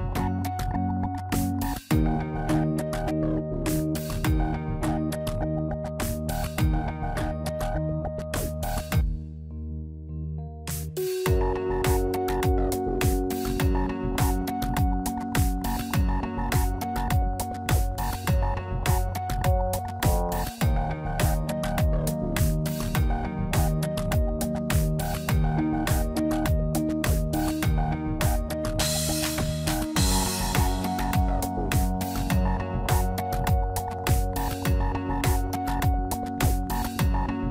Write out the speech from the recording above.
(no speech)